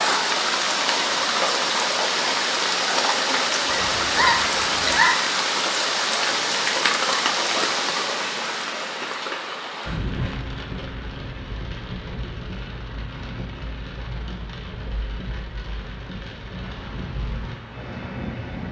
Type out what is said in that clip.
(no speech)